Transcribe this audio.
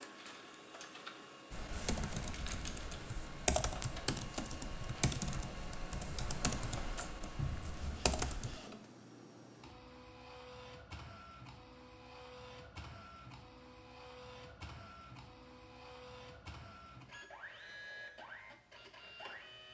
(no speech)